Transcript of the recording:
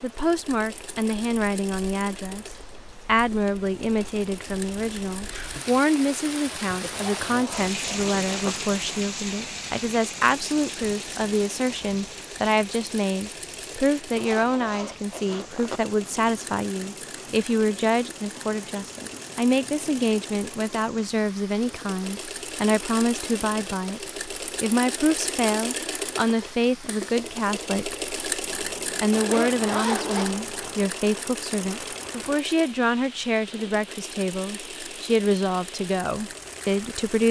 The postmark and the handwriting on the address, admirably imitated from the original, warned Mrs. Lecount of the contents of the letter before she opened it. I possess absolute proof of the assertion that I have just made, proof that your own eyes can see, proof that would satisfy you, if you were judged in a court of justice. I make this engagement without reserves of any kind, and I promise to abide by it. If my proofs fail, on the faith of a good Catholic, and the word of an honest woman, your faithful servant. Before she had drawn her chair to the breakfast table, she had resolved to go, to produce